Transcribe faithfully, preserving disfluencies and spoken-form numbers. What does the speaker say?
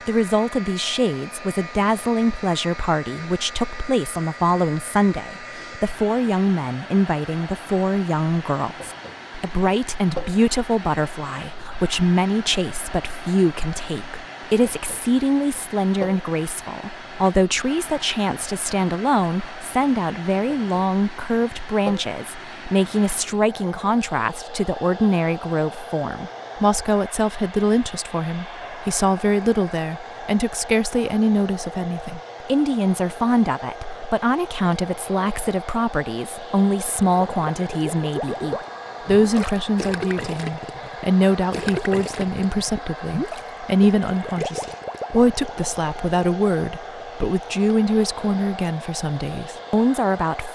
The result of these shades was a dazzling pleasure party which took place on the following Sunday, the four young men inviting the four young girls. A bright and beautiful butterfly, which many chase but few can take. It is exceedingly slender and graceful, although trees that chance to stand alone send out very long, curved branches, making a striking contrast to the ordinary grove form. Moscow itself had little interest for him. He saw very little there, and took scarcely any notice of anything. Indians are fond of it, but on account of its laxative properties, only small quantities may be eaten. Those impressions are dear to him, and no doubt he hoards them imperceptibly, and even unconsciously. Boy took the slap without a word, but withdrew into his corner again for some days. Bones are about